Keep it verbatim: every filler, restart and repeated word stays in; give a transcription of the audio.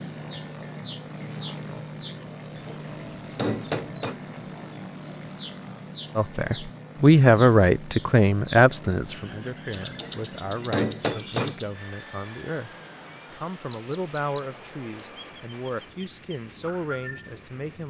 Welfare. We have a right to claim abstinence from interference with our rights of any government on the earth. Come from a little bower of trees, and wore a few skins so arranged as to make him